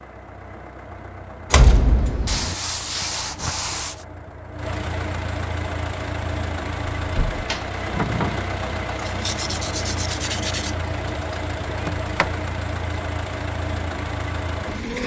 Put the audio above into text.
(no speech)